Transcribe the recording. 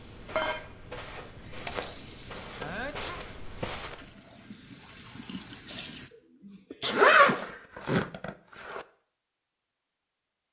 (no speech)